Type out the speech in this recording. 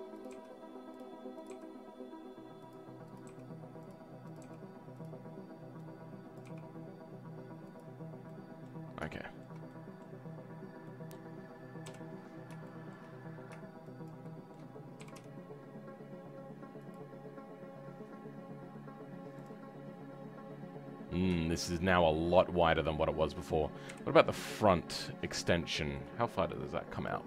Okay. This is now a lot wider than what it was before. What about the front extension? How far does that come out?